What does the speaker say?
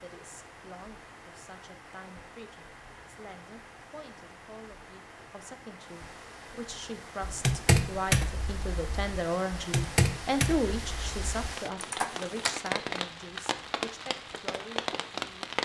It is long, with such a tiny creature, slender, pointed, full of sucking tube, which she thrust right into the tender orange leaf, and through which she sucked up the rich sap and juice which kept flowing